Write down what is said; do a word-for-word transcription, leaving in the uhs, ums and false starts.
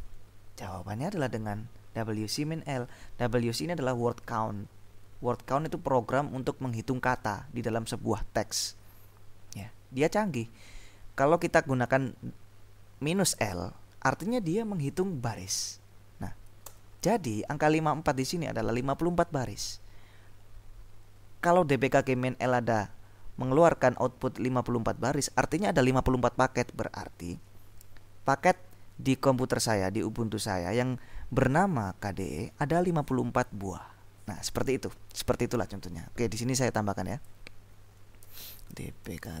Jawabannya adalah dengan W C min L. W C ini adalah word count. Word count itu program untuk menghitung kata di dalam sebuah teks. Ya, dia canggih. Kalau kita gunakan minus L, artinya dia menghitung baris. Nah, jadi angka lima puluh empat di sini adalah lima puluh empat baris. Kalau D B K G min L ada mengeluarkan output lima puluh empat baris, artinya ada lima puluh empat paket. Berarti paket di komputer saya, di Ubuntu saya yang bernama K D E ada lima puluh empat buah. Nah, seperti itu. Seperti itulah contohnya. Oke, di sini saya tambahkan ya. D B K